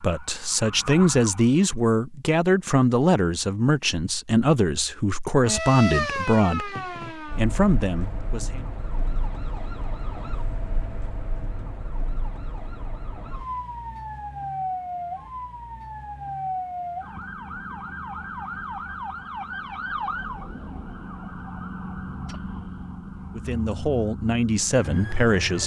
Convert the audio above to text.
But such things as these were gathered from the letters of merchants and others who corresponded abroad, and from them was handed. Within the whole 97 parishes